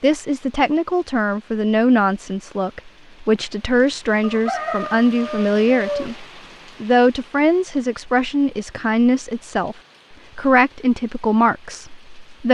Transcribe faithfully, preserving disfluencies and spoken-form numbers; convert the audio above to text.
This is the technical term for the no-nonsense look, which deters strangers from undue familiarity, though to friends his expression is kindness itself, correct in typical marks.